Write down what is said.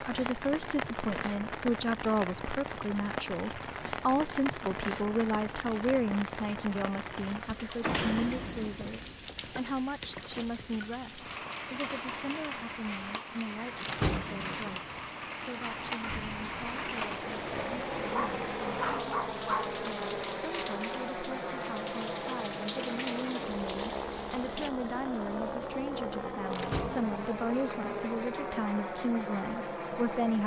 After the first disappointment, which after all was perfectly natural, all sensible people realized how weary Miss Nightingale must be after her tremendous labors, and how much she must need rest. It was a December afternoon, and the light was still very bright, so that she had to run far away sometimes I would collect the house in disguise and give a new room to me, and apparently the dining room was a stranger to the family, somewhere the Barney's Rocks of a little town of King's Lynn, where Fanny